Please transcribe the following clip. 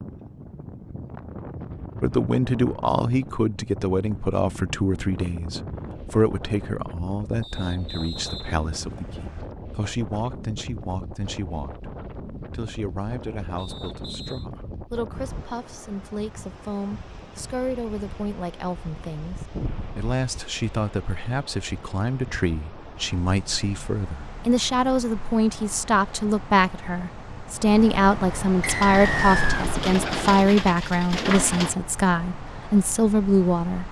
For the wind to do all he could to get the wedding put off for 2 or 3 days, for it would take her all that time to reach the palace of the king. So she walked and she walked and she walked, till she arrived at a house built of straw. Little crisp puffs and flakes of foam scurried over the point like elfin things. At last she thought that perhaps if she climbed a tree, she might see further. In the shadows of the point he stopped to look back at her, standing out like some inspired prophetess against the fiery background of the sunset sky and silver blue water.